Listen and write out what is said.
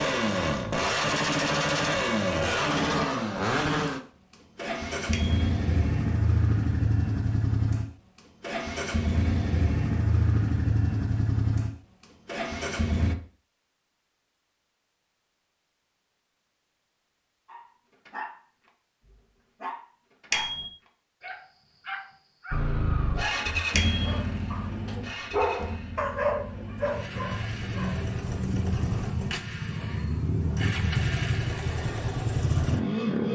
(no speech)